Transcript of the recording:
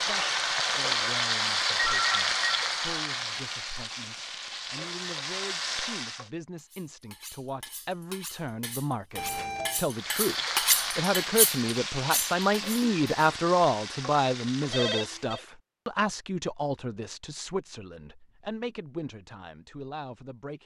That's the realness of Pokemon, full of disappointment, and needing the very keenest business instinct to watch every turn of the market. Tell the truth, it had occurred to me that perhaps I might need, after all, to buy the miserable stuff. I'll ask you to alter this to Switzerland, and make it winter time to allow for the break